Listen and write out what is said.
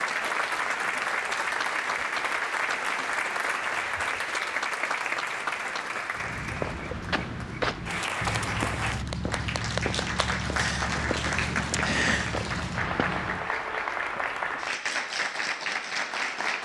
(no speech)